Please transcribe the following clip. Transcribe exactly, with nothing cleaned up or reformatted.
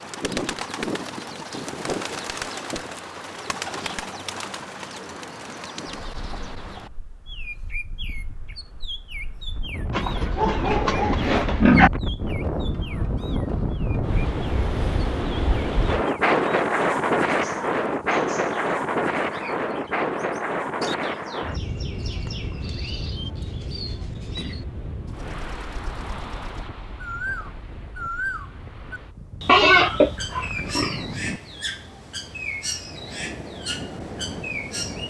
(no speech)